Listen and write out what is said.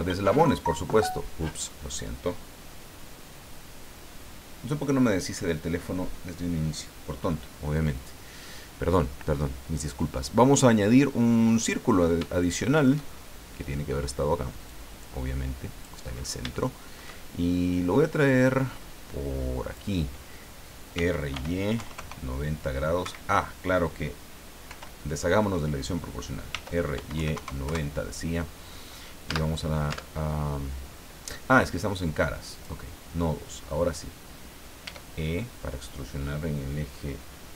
de eslabones, por supuesto. Ups, lo siento. No sé por qué no me deshice del teléfono desde un inicio. Por tonto, obviamente. Perdón, mis disculpas. Vamos a añadir un círculo adicional que tiene que haber estado acá, obviamente. Está en el centro. Y lo voy a traer por aquí. RY 90 grados. Ah, claro que deshagámonos de la edición proporcional. RY 90 decía. Y vamos a la... es que estamos en caras. Ok, nodos. Ahora sí. E para extrusionar en el eje